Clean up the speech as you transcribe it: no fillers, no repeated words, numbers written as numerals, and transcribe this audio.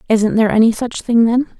Isn't there any such thing then?